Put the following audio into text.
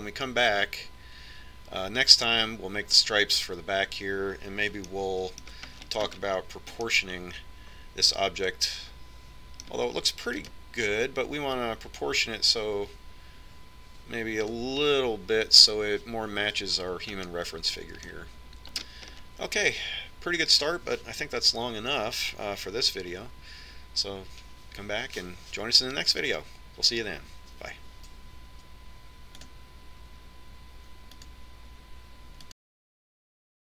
When we come back, next time we'll make the stripes for the back here, and maybe we'll talk about proportioning this object. Although it looks pretty good, but we want to proportion it so maybe a little bit so it more matches our human reference figure here. Okay, pretty good start, but I think that's long enough for this video. So come back and join us in the next video. We'll see you then. Bye.